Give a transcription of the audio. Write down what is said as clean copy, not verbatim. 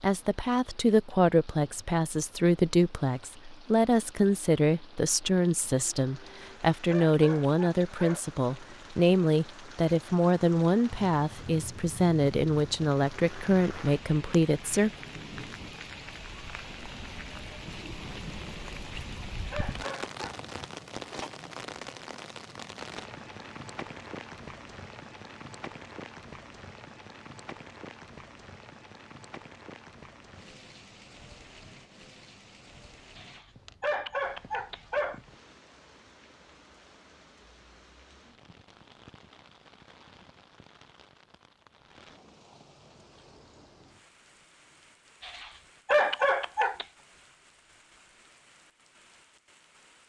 As the path to the quadruplex passes through the duplex, let us consider the Stearns system, after noting one other principle, namely, that if more than one path is presented in which an electric current may complete its circuit,